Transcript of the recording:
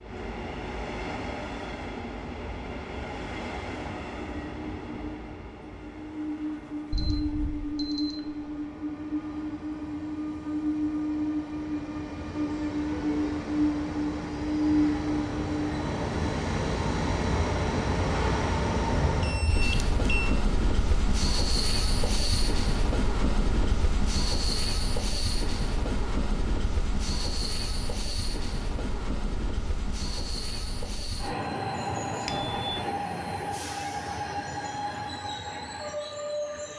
(no speech)